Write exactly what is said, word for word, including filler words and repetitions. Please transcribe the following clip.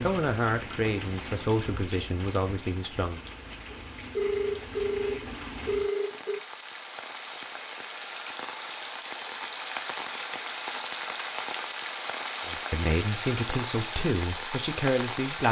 Showing a heart cravings for social position was obviously his strong. The maiden seemed to think so too, for she carelessly